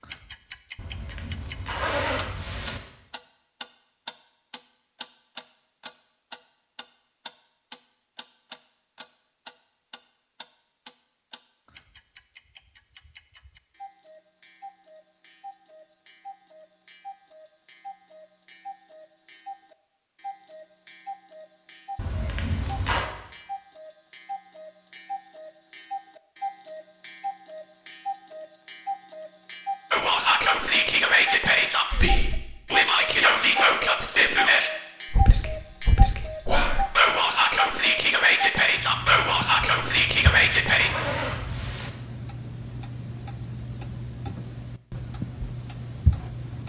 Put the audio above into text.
(no speech)